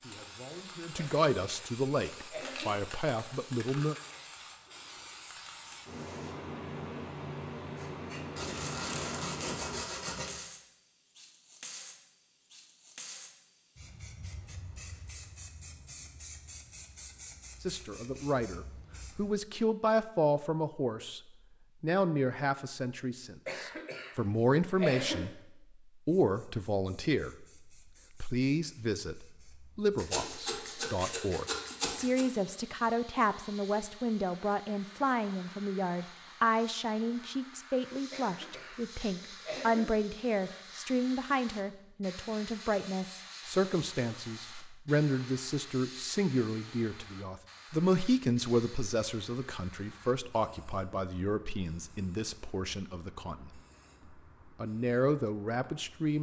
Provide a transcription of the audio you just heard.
He has volunteered to guide us to the lake by a path but little known. Sister of the writer, who was killed by a fall from a horse now near half a century since. For more information or to volunteer, please visit LibriVox.org. A series of staccato taps on the west window brought Anne flying in from the yard, eyes shining, cheeks faintly flushed with pink, unbraided hair streaming behind her in a torrent of brightness. Circumstances rendered this sister singularly dear to the author. The Mohicans were the possessors of the country first occupied by the Europeans in this portion of the continent. A narrow though rapid stream